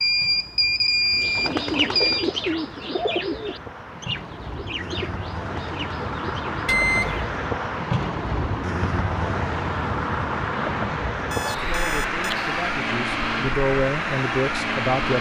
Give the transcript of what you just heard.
The doorway and the bricks about the